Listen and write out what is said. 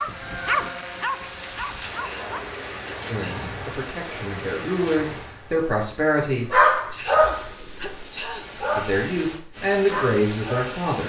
Humans, the protection of their rulers, their prosperity of their youth, and the graves of their fathers.